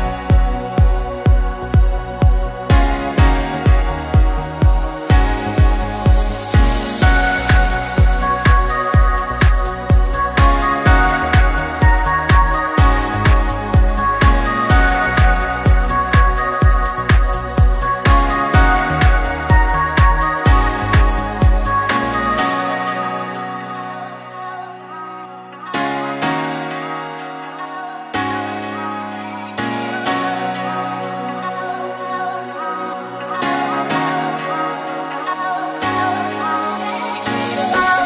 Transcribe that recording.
(no speech)